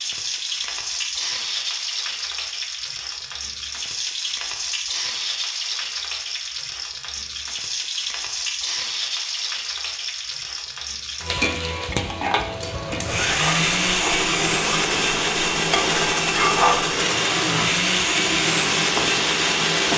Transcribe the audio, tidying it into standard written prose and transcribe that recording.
(no speech)